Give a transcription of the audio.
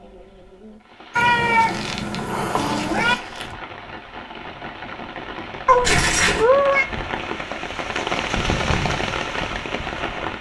(no speech)